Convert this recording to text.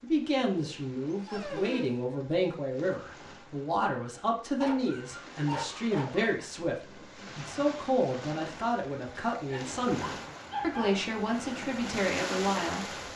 He began this remove with wading over Banquo River. The water was up to the knees, and the stream very swift, and so cold that I thought it would have cut me in sunder. Our glacier, once a tributary of the Lyell,